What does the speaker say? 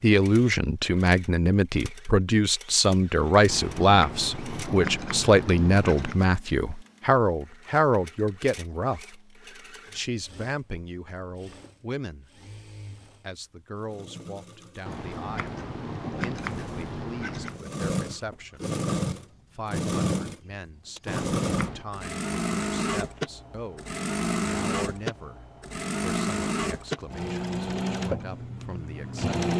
The allusion to magnanimity produced some derisive laughs, which slightly nettled Matthew. "Harold, Harold, you're getting rough. She's vamping you, Harold. Women." As the girls walked down the aisle, infinitely pleased with their reception, 500 men standing in time with their steps. "Oh, now or never," were some of the exclamations which went up from the excited